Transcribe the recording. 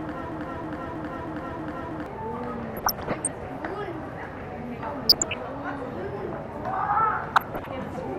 (no speech)